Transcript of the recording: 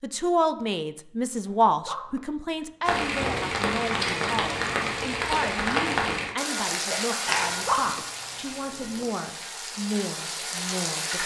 The two old maids, Mrs. Walsh, who complains every day about the noise in the hall, inquired immediately if anybody had looked at the clock. She wanted more.